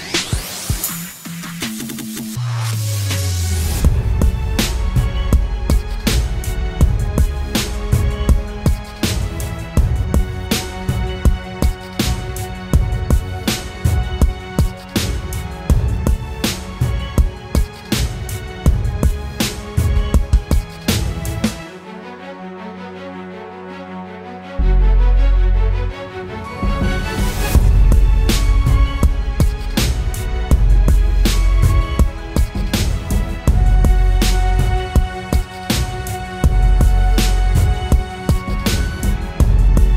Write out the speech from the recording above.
(no speech)